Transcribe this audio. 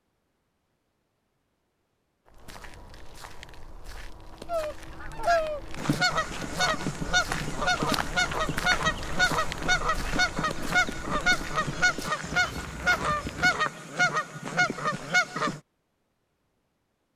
(no speech)